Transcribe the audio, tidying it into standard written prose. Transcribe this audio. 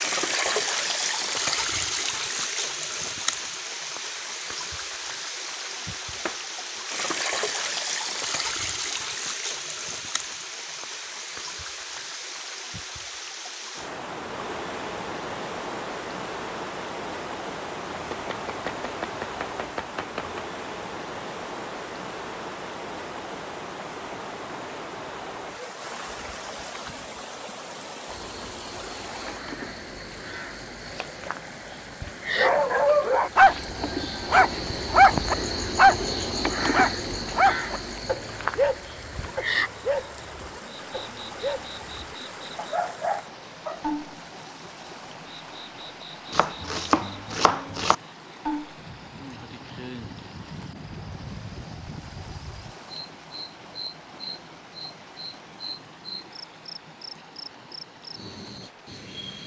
(no speech)